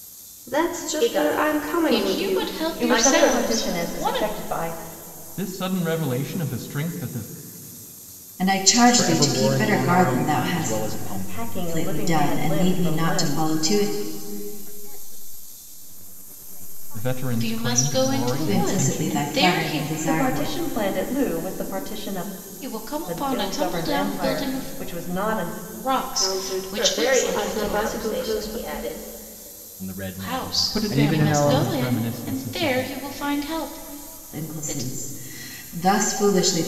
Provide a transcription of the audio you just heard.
That's just where I'm coming with you. Would help you competition is affected by this sudden revelation of the strength that the... And I charged thee to keep better guard than thou hast lately done, and lead me not to follow to it. The veterans you must go into implicitly thy flattering and desirable. The partition planned at Lu was the partition of... You will come upon a tumble-down building which was not in rocks, which very unconscious, he added. In the red house. Put it down. You must go in, and there you will find help. Implicence. Thus foolishly